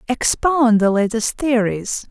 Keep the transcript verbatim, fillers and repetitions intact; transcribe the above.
Expound the latest theories.